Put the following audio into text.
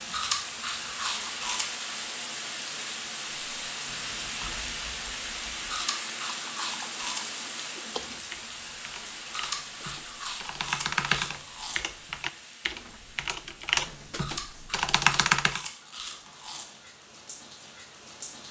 (no speech)